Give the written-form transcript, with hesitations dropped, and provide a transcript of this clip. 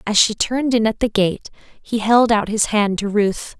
As she turned in at the gate, he held out his hand to Ruth.